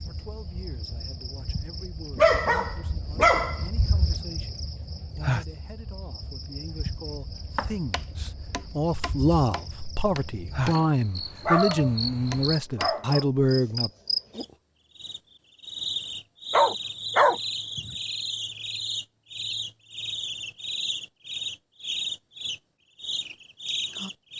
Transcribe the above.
For 12 years, I had to watch every word of any person uttering any conversation, and I had to head it off what the English call things. Off love, poverty, crime, religion, and the rest of it. Heidelberg, not...